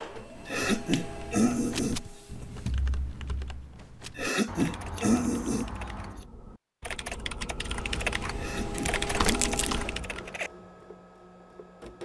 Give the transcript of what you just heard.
(no speech)